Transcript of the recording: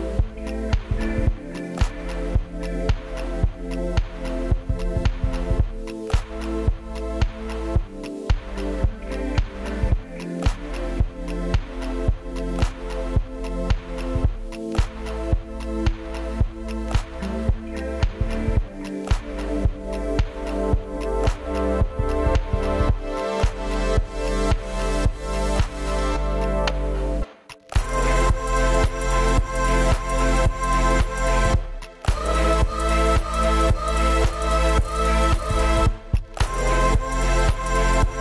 (no speech)